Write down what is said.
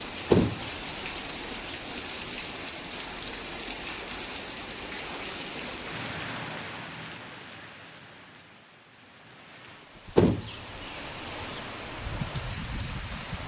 (no speech)